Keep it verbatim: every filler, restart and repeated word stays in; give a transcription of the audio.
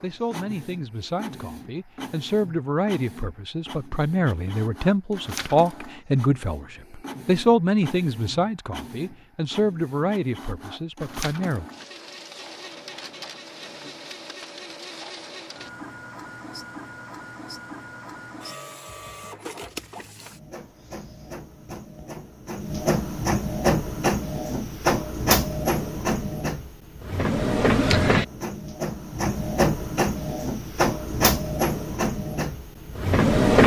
They sold many things besides coffee and served a variety of purposes, but primarily they were temples of talk and good fellowship. They sold many things besides coffee and served a variety of purposes, but primarily.